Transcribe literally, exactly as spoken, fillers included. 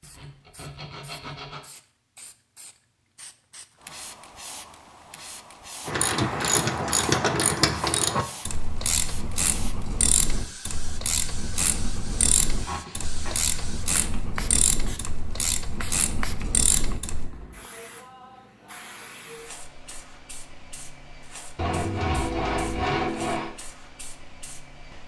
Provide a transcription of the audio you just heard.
(no speech)